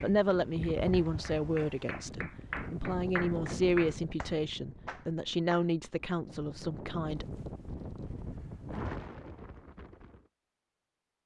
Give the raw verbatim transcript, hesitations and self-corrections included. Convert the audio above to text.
but never let me hear anyone say a word against her, implying any more serious imputation than that she now needs the counsel of some kind